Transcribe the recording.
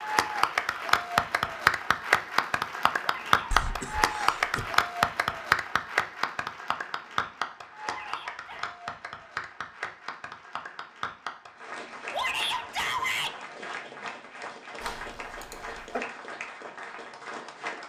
(no speech)